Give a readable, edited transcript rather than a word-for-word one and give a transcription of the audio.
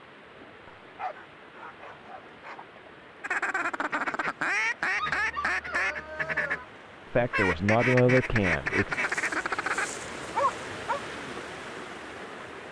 In fact, there was not another can.